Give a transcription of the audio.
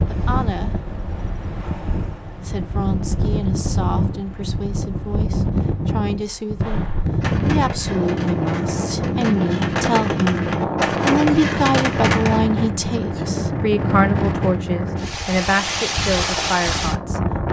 "But Anna," said Vronsky in a soft and persuasive voice, trying to soothe him, "we absolutely must, anyway, tell him, and then be guided by the line he takes." 3 carnival torches and a basket filled with fire pots